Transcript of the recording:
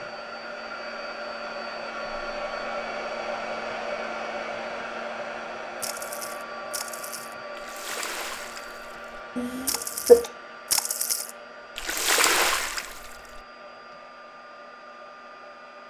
(no speech)